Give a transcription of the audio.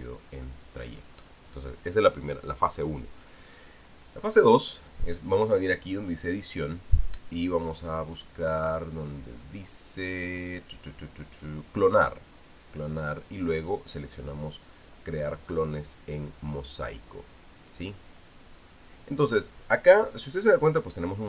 en trayecto. Entonces, esa es la primera, la fase 1. La fase 2, vamos a venir aquí donde dice edición y vamos a buscar donde dice clonar. Y luego seleccionamos crear clones en mosaico, ¿sí? Entonces, acá, si usted se da cuenta, pues tenemos un